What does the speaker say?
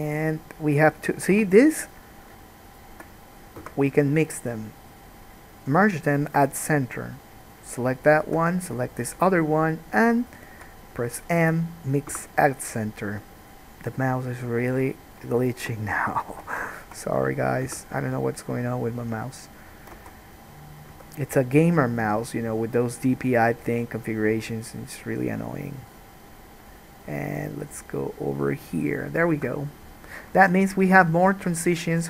And we have to see this. We can mix them, merge them at center. Select that one, select this other one, and press M, mix at center. The mouse is really glitching now. Sorry guys, I don't know what's going on with my mouse. It's a gamer mouse, you know, with those DPI thing configurations. It's really annoying. And let's go over here. There we go. That means we have more transitions